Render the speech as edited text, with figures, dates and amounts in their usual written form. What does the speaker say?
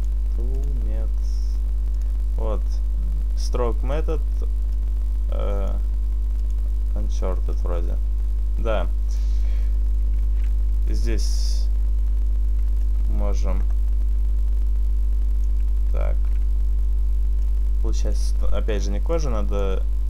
Вот. Stroke method uncharted вроде. Да. Здесь можем так. Получается, опять же, не кожа, надо